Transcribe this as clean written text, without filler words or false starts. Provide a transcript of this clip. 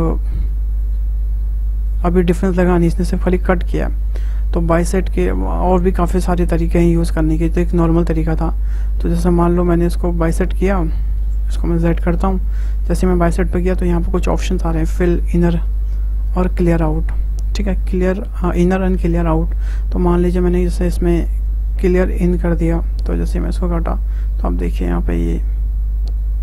तो अभी डिफरेंस लगानी, इसने सिर्फ खाली कट किया। तो बाइसेक्ट के और भी काफ़ी सारे तरीके हैं यूज़ करने के, तो एक नॉर्मल तरीका था। तो जैसे मान लो मैंने इसको बाइसेक्ट किया, इसको मैं Z करता हूँ। जैसे मैं बाइसेक्ट पे किया तो यहाँ पे कुछ ऑप्शन आ रहे हैं, फिल, इनर और क्लियर आउट। ठीक है, clear inner and clear out. तो मान लीजिए मैंने जैसे इसमें क्लियर इन कर दिया, तो जैसे मैं इसको काटा तो आप देखिए यहाँ पे ये